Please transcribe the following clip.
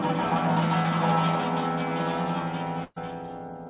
(no speech)